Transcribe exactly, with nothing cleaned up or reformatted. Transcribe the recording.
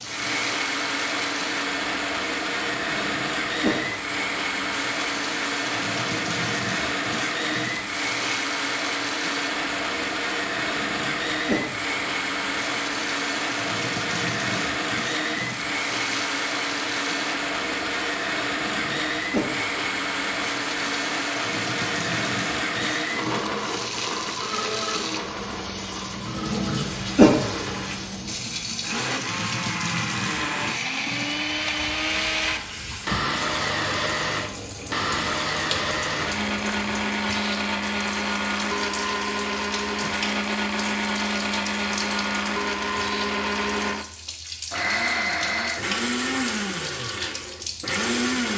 (no speech)